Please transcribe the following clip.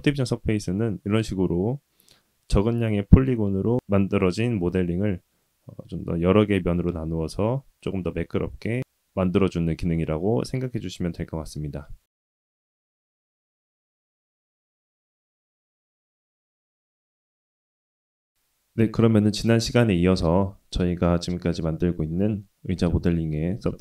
Activision Surface는 이런 식으로 적은 양의 폴리곤으로 만들어진 모델링을 좀 더 여러 개의 면으로 나누어서 조금 더 매끄럽게 만들어주는 기능이라고 생각해 주시면 될 것 같습니다. 네, 그러면은 지난 시간에 이어서 저희가 지금까지 만들고 있는 의자 모델링의